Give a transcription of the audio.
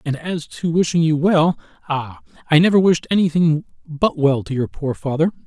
And as to wishing you well, I never wished anything but well to your poor father.